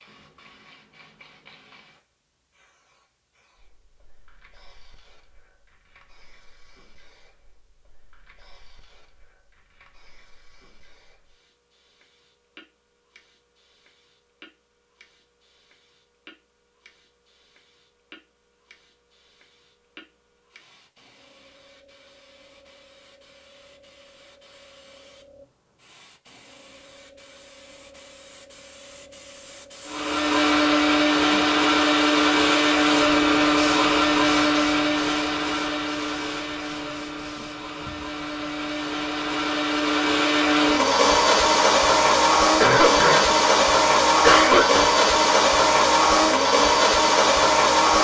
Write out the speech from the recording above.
(no speech)